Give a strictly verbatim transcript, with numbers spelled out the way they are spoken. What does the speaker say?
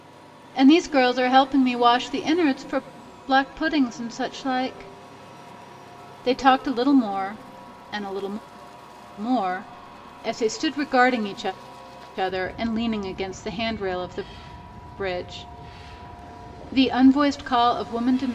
And these girls are helping me wash the innards for black puddings and such like." They talked a little more, and a little more, as they stood regarding each other and leaning against the handrail of the bridge. The unvoiced call of woman to